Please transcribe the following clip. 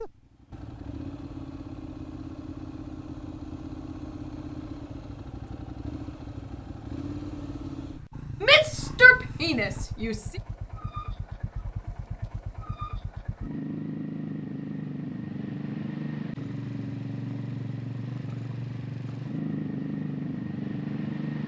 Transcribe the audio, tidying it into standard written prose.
Mr. Penis, you see?